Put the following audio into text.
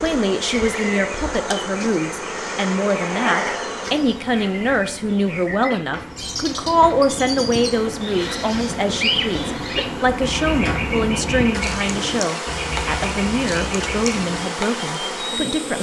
Plainly, she was the mere puppet of her moods, and more than that, any cunning nurse who knew her well enough could call or send away those moods almost as she pleased, like a showman pulling strings behind a show, at a veneer which Rosamond had broken, but differently